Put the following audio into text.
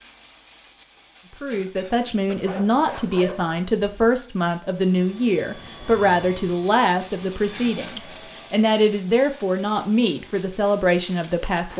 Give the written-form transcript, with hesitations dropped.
Proves that such moon is not to be assigned to the first month of the new year, but rather to the last of the preceding, and that it is therefore not meet for the celebration of the Paschal